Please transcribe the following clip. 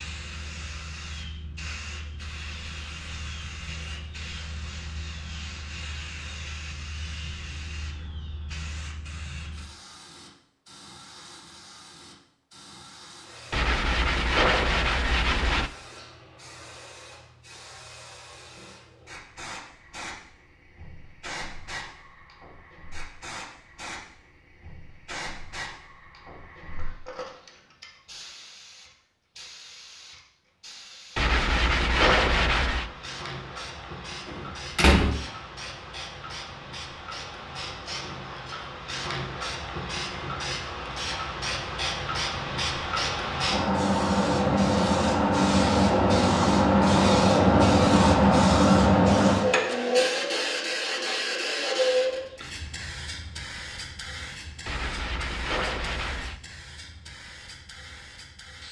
(no speech)